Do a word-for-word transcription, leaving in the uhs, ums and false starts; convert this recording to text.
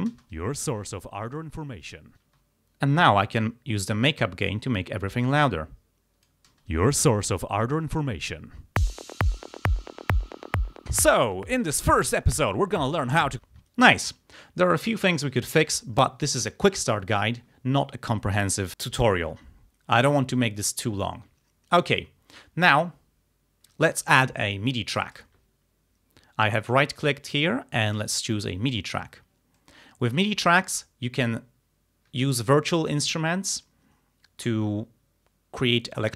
Your source of audio information. And now I can use the makeup gain to make everything louder. Your source of audio information. So, in this first episode, we're gonna learn how to... Nice! There are a few things we could fix, but this is a quick start guide, not a comprehensive tutorial. I don't want to make this too long. Okay, now let's add a MIDI track. I have right-clicked here and let's choose a MIDI track. With MIDI tracks, you can use virtual instruments to create electronic